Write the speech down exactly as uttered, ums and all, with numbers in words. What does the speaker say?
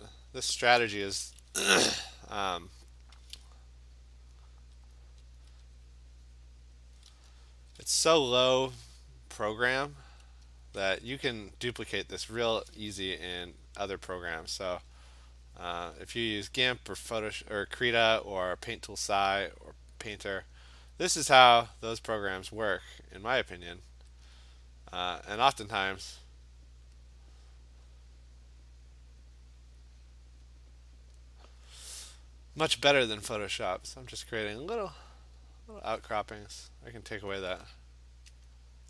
this strategy is um, it's so low program that you can duplicate this real easy in other programs. So uh, if you use GIMP or Photoshop or Krita or Paint Tool Sai or Painter, this is how those programs work, in my opinion. Uh, and oftentimes much better than Photoshop. So I'm just creating little little outcroppings. I can take away that